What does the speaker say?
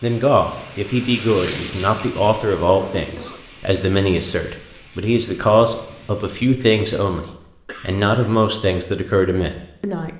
Then God, if he be good, is not the author of all things, as the many assert, but he is the cause of a few things only, and not of most things that occur to men.